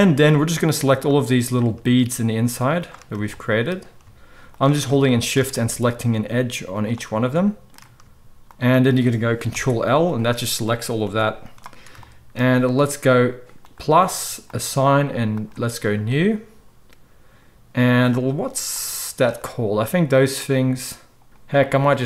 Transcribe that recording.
And then we're just going to select all of these little beads in the inside that we've created. I'm just holding in Shift and selecting an edge on each one of them. And then you're going to go Control L, and that just selects all of that. And let's go plus, assign, and let's go new. And what's that called? I think those things, heck, I might just